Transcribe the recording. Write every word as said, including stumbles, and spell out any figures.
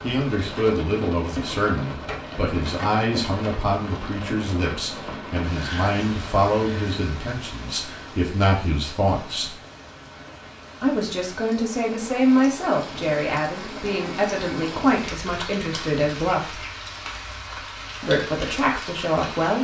He understood little of the sermon, but his eyes hung upon the preacher's lips, and his mind followed his intentions, if not his thoughts. "I was just going to say the same myself," Jerry added, being evidently quite as much interested as Bluff. "But the tracks will show up well.